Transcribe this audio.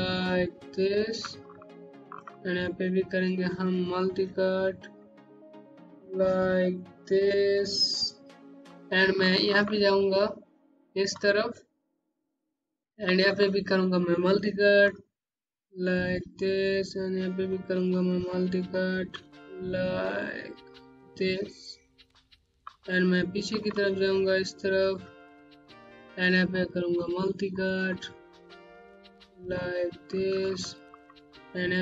like this, and यहाँ पे भी करेंगे हम multi cut like this, and मैं यहाँ पे जाऊंगा इस तरफ एंड यहाँ पे भी करूंगा मैं multi cut like this, and यहाँ पे भी करूंगा मैं multi cut like this, and मैं पीछे की तरफ जाऊंगा इस तरफ एंड यहाँ पे करूंगा multi cut like this, and